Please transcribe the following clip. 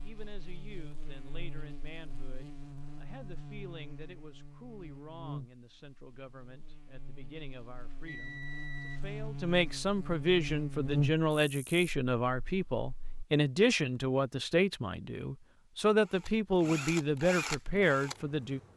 Even as a youth and later in manhood, I had the feeling that it was cruelly wrong in the central government at the beginning of our freedom to fail to make some provision for the general education of our people, in addition to what the states might do, so that the people would be the better prepared for the